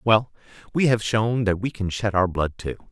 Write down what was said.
Well, we have shown that we can shed our blood too.